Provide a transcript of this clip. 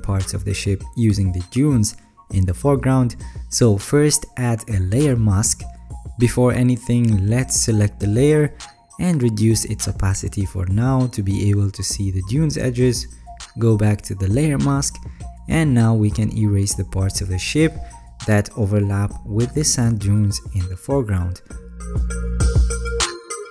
parts of the ship using the dunes in the foreground. So first add a layer mask. Before anything, let's select the layer and reduce its opacity for now to be able to see the dunes edges. Go back to the layer mask, and now we can erase the parts of the ship that overlap with the sand dunes in the foreground.